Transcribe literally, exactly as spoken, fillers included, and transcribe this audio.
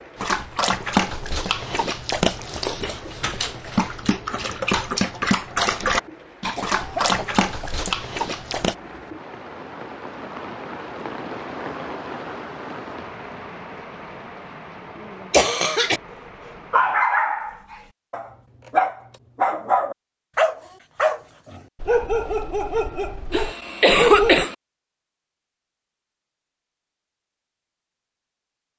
(no speech)